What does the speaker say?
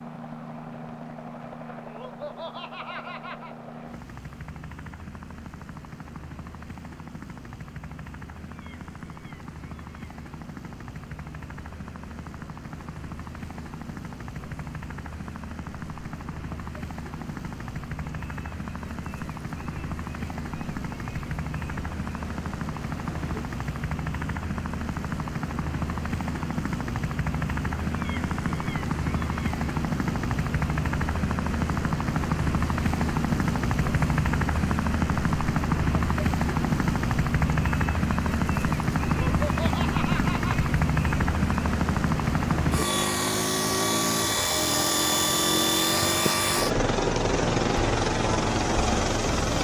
(no speech)